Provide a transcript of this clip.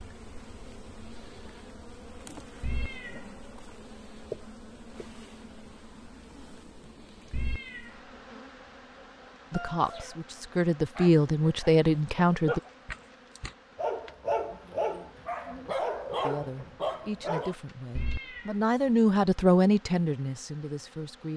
The copse which skirted the field in which they had encountered the other, each in a different way, but neither knew how to throw any tenderness into this first grief.